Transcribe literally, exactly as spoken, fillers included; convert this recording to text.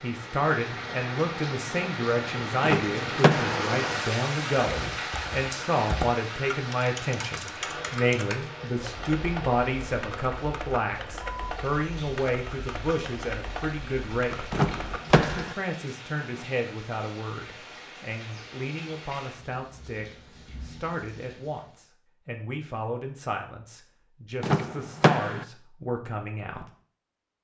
He started and looked in the same direction as I did, which was right down the gully, and saw what had taken my attention, namely, the stooping bodies of a couple of blacks hurrying away through the bushes at a pretty good rate. Mister Francis turned his head without a word, and leaning upon a stout stick, started at once, and we followed in silence, just as the stars were coming out.